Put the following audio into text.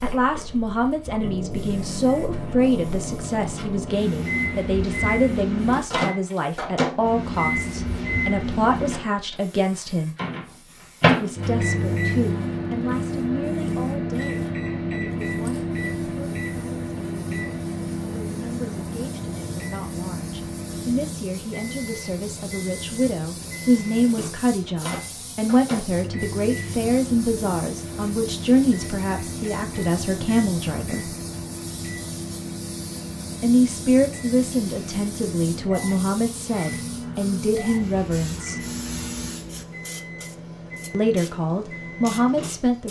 At last, Muhammad's enemies became so afraid of the success he was gaining that they decided they must have his life at all costs, and a plot was hatched against him. It was desperate, too, and lasted nearly all day, and it was one of the numbers engaged in it were not large. In this year he entered the service of a rich widow, whose name was Khadijah, and went with her to the great fairs and bazaars, on which journeys perhaps he acted as her camel driver. And these spirits listened attentively to what Muhammad said, and did him reverence. Later called, Muhammad spent the